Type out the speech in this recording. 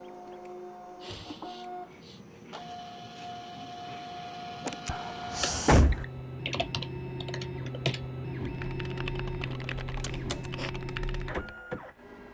(no speech)